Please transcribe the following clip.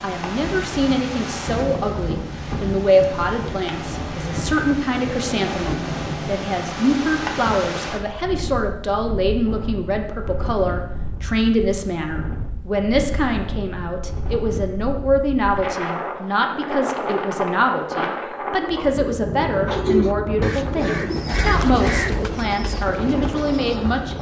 I have never seen anything so ugly in the way of potted plants as a certain kind of chrysanthemum that has euchard flowers of a heavy sort of dull, laden-looking red-purple color trained in this manner. When this kind came out, it was a noteworthy novelty, not because it was a novelty, but because it was a better and more beautiful thing. Not most of the plants are individually made much